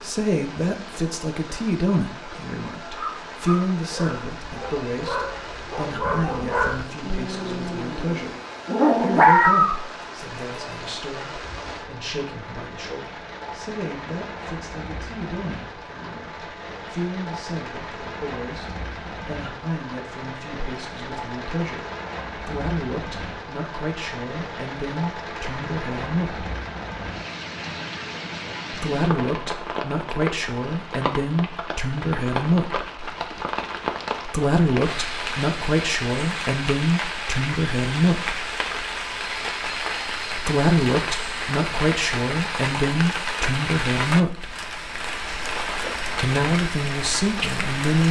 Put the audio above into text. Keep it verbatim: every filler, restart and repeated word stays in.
Say, that fits like a tea, don't it? He remarked, feeling the set of it at the waist, then eyeing it from a few paces with new pleasure. Here, wake up, said Hanson, restored, and shaking her by the shoulder. Say, that fits like a tea, don't it? Feeling the set of it at the waist, then eyeing it from a few paces with new pleasure. The latter looked, not quite sure, and then turned her head and looked. The latter looked, not quite sure, and then turned her head and looked. The latter looked, not quite sure, and then turned her head and looked. The latter looked, not quite sure, and then turned her head and looked. And now the thing was sinking, and then